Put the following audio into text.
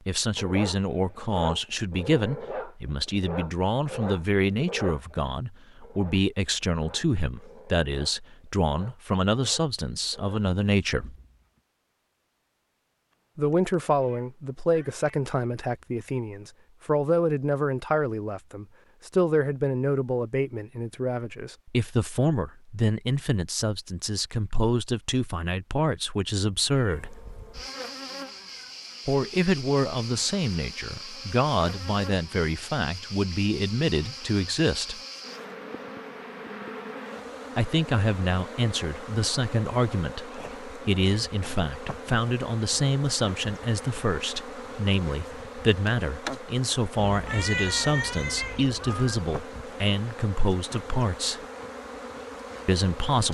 If such a reason or cause should be given, it must either be drawn from the very nature of God or be external to him, that is, drawn from another substance of another nature. The winter following, the plague a second time attacked the Athenians, for although it had never entirely left them, still there had been a notable abatement in its ravages. If the former, then infinite substance is composed of two finite parts, which is absurd. Or if it were of the same nature, God, by that very fact, would be admitted to exist. I think I have now answered the second argument. It is, in fact, founded on the same assumption as the first, namely, that matter, insofar as it is substance, is divisible and composed of parts. It is impossible